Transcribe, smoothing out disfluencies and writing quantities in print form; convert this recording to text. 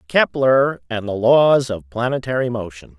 Kepler and the Laws of Planetary Motion.